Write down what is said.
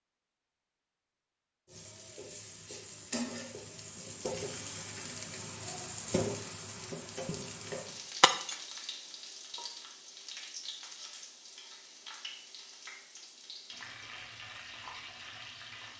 (no speech)